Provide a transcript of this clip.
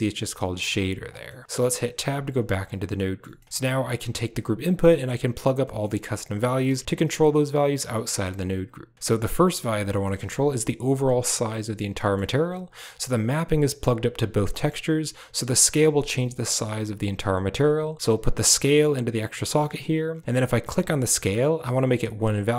See, it's just called shader there. So let's hit tab to go back into the node group. So now I can take the group input and I can plug up all the custom values to control those values outside of the node group. So the first value that I want to control is the overall size of the entire material. So the mapping is plugged up to both textures. So the scale will change the size of the entire material. So we'll put the scale into the extra socket here. And then if I click on the scale, I want to make it one value.